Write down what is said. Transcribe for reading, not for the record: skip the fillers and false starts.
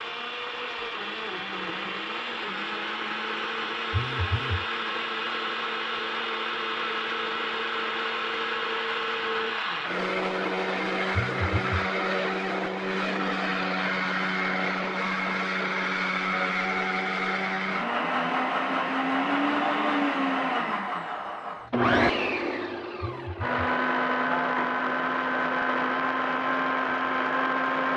(no speech)